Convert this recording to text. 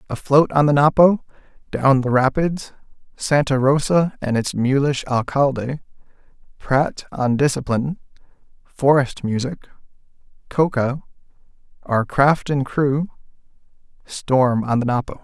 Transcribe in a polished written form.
afloat on the Napo, down the rapids, Santa Rosa and its mulish alcalde, Pratt on discipline, forest music, Coca, our craft and crew, storm on the Napo.